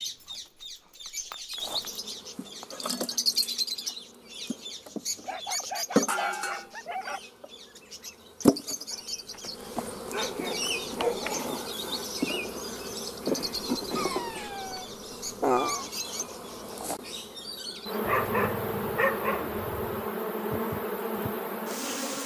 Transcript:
(no speech)